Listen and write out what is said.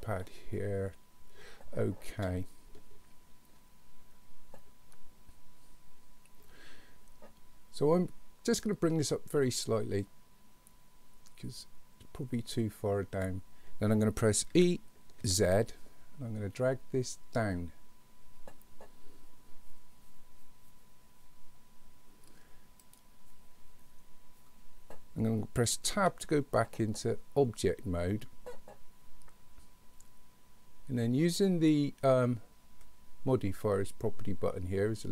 pad here. Okay. So I'm just going to bring this up very slightly because it's probably too far down. Then I'm going to press EZ and I'm going to drag this down. I'm going to press Tab to go back into object mode, and then using the modifiers property button here is a